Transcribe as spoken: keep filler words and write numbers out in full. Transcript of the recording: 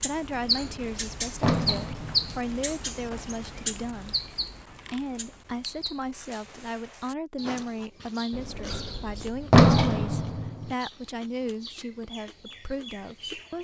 But I dried my tears as best I could, for I knew that there was much to be done, and I said to myself that I would honor the memory of my mistress by doing always that which I knew she would have approved of.